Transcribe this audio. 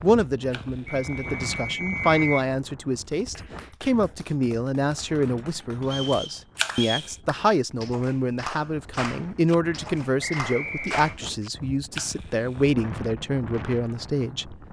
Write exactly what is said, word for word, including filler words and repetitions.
One of the gentlemen present at the discussion, finding my answer to his taste, came up to Camille and asked her in a whisper who I was. Maniacs, the highest noblemen, were in the habit of coming in order to converse and joke with the actresses who used to sit there waiting for their turn to appear on the stage.